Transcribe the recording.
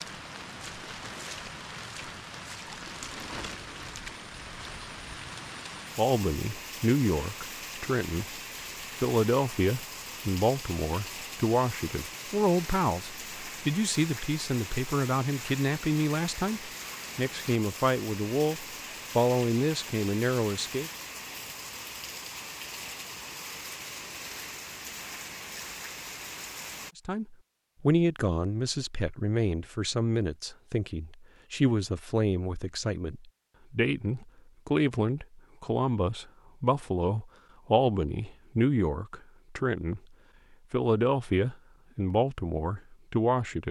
Albany, New York, Trenton, Philadelphia, and Baltimore to Washington. We're old pals. Did you see the piece in the paper about him kidnapping me last time? Next came a fight with the wolf. Following this came a narrow escape. Last time? When he had gone, Mrs. Pett remained for some minutes, thinking. She was aflame with excitement. Dayton, Cleveland, Columbus, Buffalo, Albany, New York, Trenton, Philadelphia, and Baltimore to Washington.